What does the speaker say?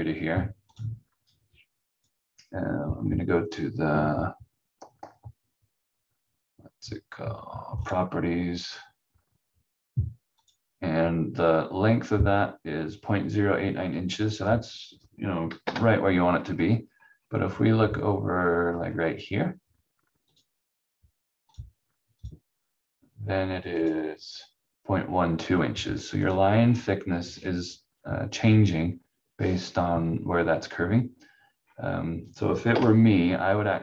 here. I'm going to go to the, what's it called, properties. And the length of that is 0.089 inches. So that's, you know, right where you want it to be. But if we look over like right here, then it is 0.12 inches. So your line thickness is changing based on where that's curving. So if it were me, I would actually